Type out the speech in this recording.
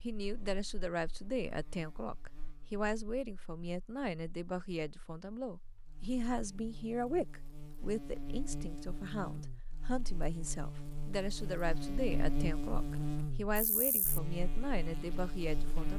He knew that I should arrive today at 10 o'clock. He was waiting for me at 9 at the Barrière de Fontainebleau. He has been here a week, with the instinct of a hound, hunting by himself. That I should arrive today at 10 o'clock. He was waiting for me at 9 at the Barrière de Fontainebleau.